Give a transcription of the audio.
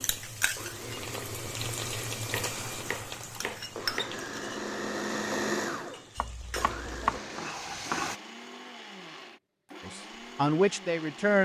on which they returned